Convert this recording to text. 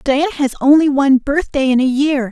Diana has only one birthday in a year.